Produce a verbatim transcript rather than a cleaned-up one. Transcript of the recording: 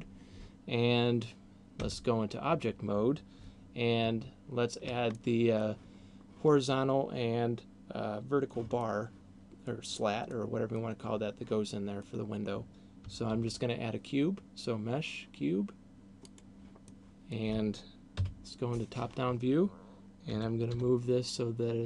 And let's go into object mode, and let's add the uh, horizontal and uh, vertical bar or slat or whatever you want to call that that goes in there for the window. So I'm just going to add a cube, so mesh cube, and let's go into top down view, and I'm going to move this so that